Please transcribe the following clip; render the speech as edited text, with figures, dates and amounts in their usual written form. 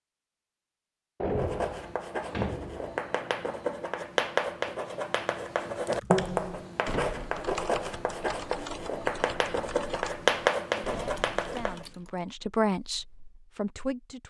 From branch to branch, from twig to twig.